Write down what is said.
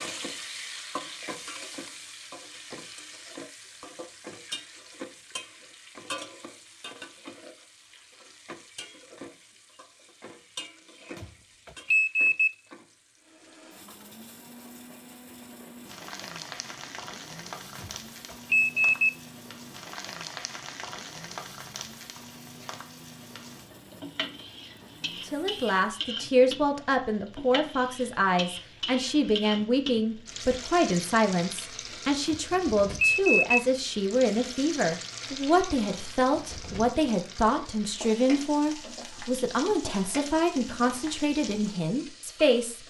Till at last the tears welled up in the poor fox's eyes, and she began weeping, but quite in silence, and she trembled too as if she were in a fever. What they had felt, what they had thought and striven for, was it all intensified and concentrated in him? His face,